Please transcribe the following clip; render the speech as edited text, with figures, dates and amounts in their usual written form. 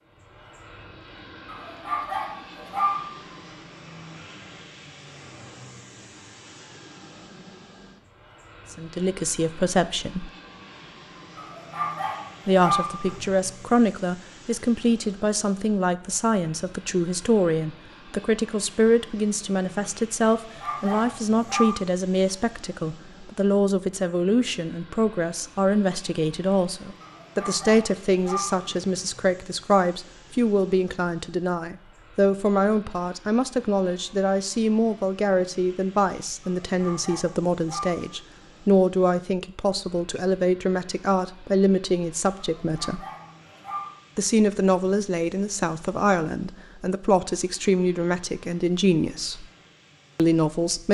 And delicacy of perception. The art of the picturesque chronicler is completed by something like the science of the true historian. The critical spirit begins to manifest itself, and life is not treated as a mere spectacle, but the laws of its evolution and progress are investigated also. That the state of things is such as Mrs. Craik describes, few will be inclined to deny, though for my own part I must acknowledge that I see more vulgarity than vice in the tendencies of the modern stage. Nor do I think it possible to elevate dramatic art by limiting its subject matter. The scene of the novel is laid in the south of Ireland, and the plot is extremely dramatic and ingenious. Early novels